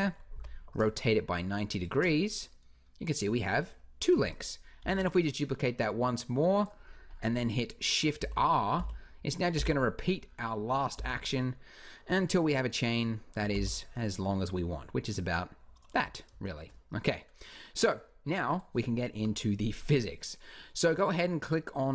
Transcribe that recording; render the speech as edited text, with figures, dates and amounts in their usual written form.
rotate it by 90 degrees, you can see we have 2 links. And then if we just duplicate that once more and then hit Shift R, it's now just going to repeat our last action until we have a chain that is as long as we want, which is about that, really. Okay, so now we can get into the physics. So go ahead and click on